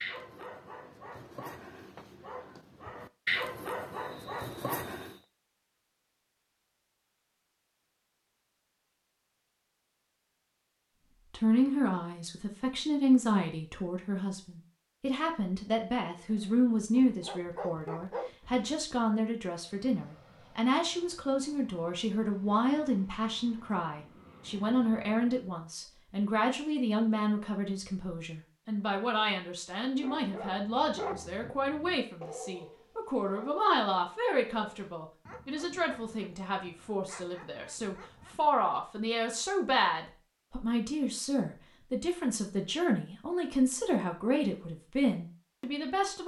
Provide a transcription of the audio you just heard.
Turning her eyes with affectionate anxiety toward her husband. It happened that Beth, whose room was near this rear corridor, had just gone there to dress for dinner, and as she was closing her door, she heard a wild, impassioned cry. She went on her errand at once, and gradually the young man recovered his composure. "And by what I understand, you might have had lodgings there quite away from the sea, a quarter of a mile off, very comfortable. It is a dreadful thing to have you forced to live there, so far off, and the air so bad." "But my dear sir, the difference of the journey, only consider how great it would have been." "To be the best of